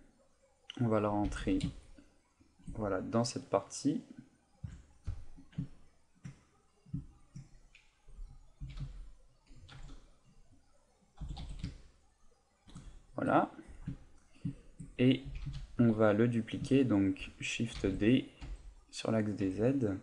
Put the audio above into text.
On va la rentrer voilà, dans cette partie. Voilà. Et on va le dupliquer, donc Shift D sur l'axe des Z.